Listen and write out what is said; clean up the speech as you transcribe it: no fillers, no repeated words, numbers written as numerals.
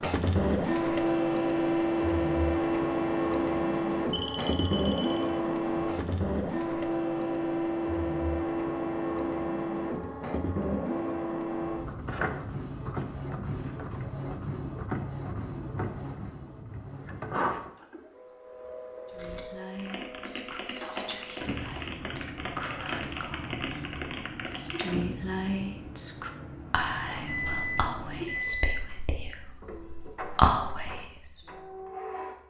I will always be with you. Always.